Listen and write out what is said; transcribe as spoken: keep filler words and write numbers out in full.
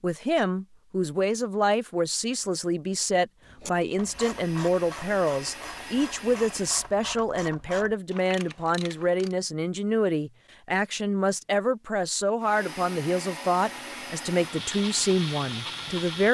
With him, whose ways of life were ceaselessly beset by instant and mortal perils, each with its especial and imperative demand upon his readiness and ingenuity, action must ever press so hard upon the heels of thought as to make the two seem one. To the very